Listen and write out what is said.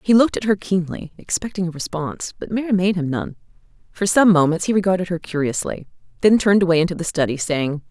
He looked at her keenly, expecting a response, but Mary made him none. For some moments he regarded her curiously, then turned away into the study, saying,